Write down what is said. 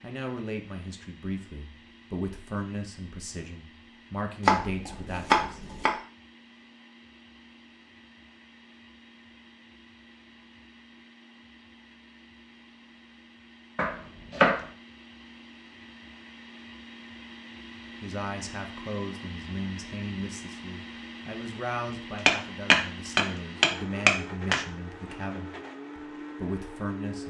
I now relate my history briefly, but with firmness and precision, marking the dates with asterisks. His eyes half closed and his limbs hanging listlessly, I was roused by half a dozen of the sailors who demanded admission into the cabin, but with firmness